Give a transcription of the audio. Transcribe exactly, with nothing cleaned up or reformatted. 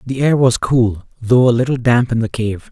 The air was cool, though a little damp in the cave.